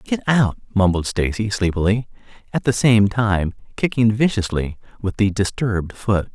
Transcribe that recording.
"Get out," mumbled Stacy sleepily, at the same time kicking viciously with the disturbed foot.